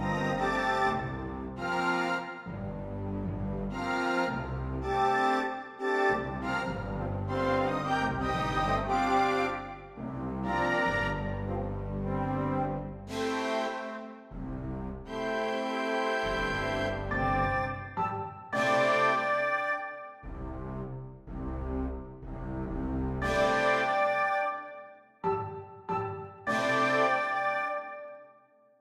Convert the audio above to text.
(no speech)